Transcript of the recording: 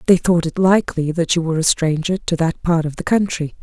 They thought it likely that you were a stranger to that part of the country.